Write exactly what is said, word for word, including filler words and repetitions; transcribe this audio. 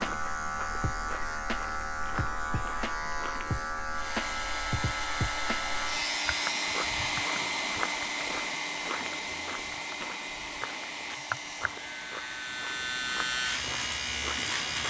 (no speech)